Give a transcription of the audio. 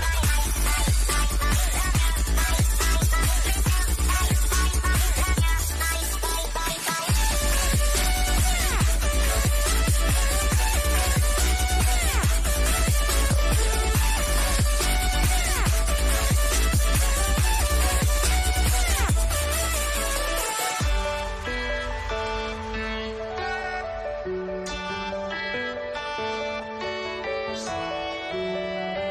(no speech)